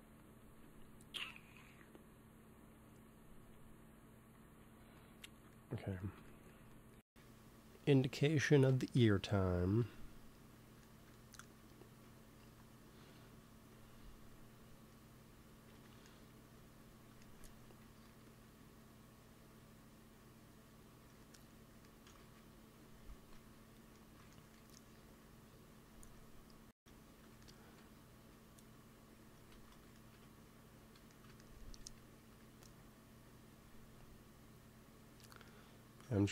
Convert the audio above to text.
Okay. Indication of the ear time. I'm